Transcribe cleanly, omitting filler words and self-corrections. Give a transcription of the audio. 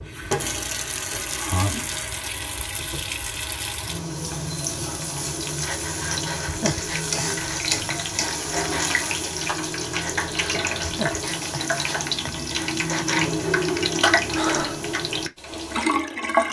(no speech)